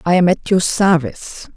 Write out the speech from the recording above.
I am at your service.